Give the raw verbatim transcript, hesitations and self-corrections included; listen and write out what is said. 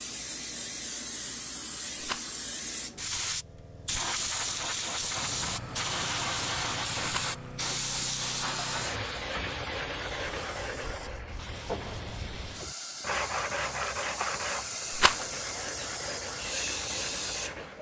(no speech)